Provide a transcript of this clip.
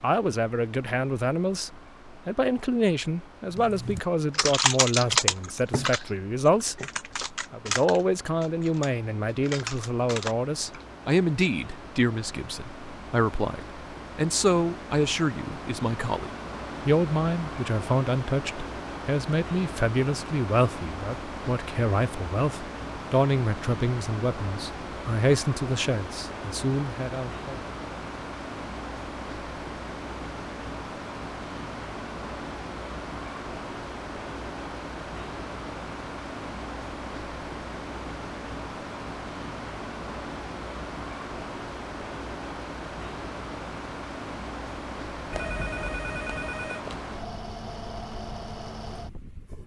I was ever a good hand with animals, and by inclination, as well as because it brought more lasting and satisfactory results, I was always kind and humane in my dealings with the lower orders. I am indeed, dear Miss Gibson, I replied, and so, I assure you, is my collie. The old mine, which I found untouched, has made me fabulously wealthy, but what care I for wealth? Donning my trappings and weapons, I hastened to the sheds, and soon had out home.